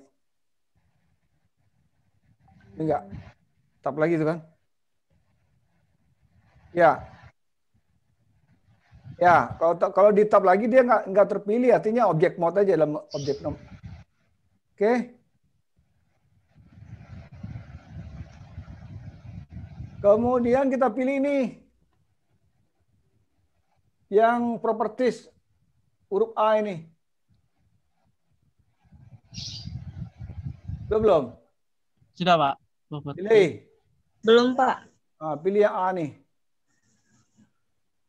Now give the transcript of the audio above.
Enggak. Tap lagi itu kan? Ya. Ya, kalau di tab lagi dia nggak terpilih, artinya objek mode aja dalam objek nom. Oke. Kemudian kita pilih ini. Yang properties huruf A ini. Belum? Sudah, Pak. Pilih. Belum, Pak. Nah, pilih yang A nih.